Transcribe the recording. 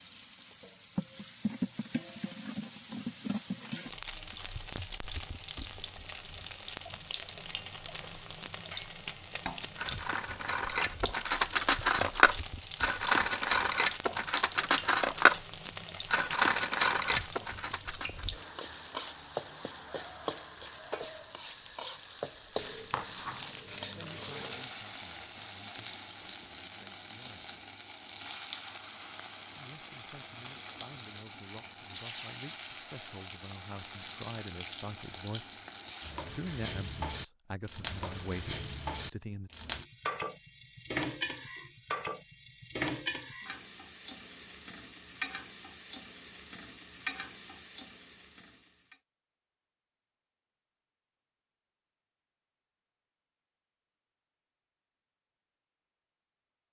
During their absence, Agatha and I waited, sitting in the...